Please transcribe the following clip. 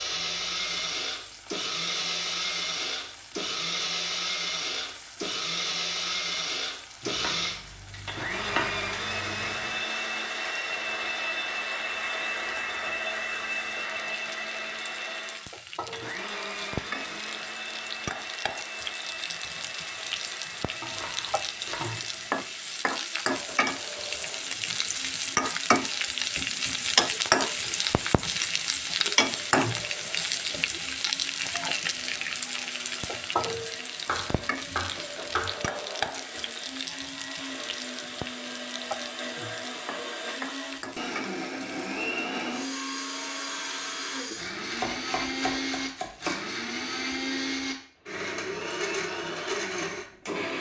(no speech)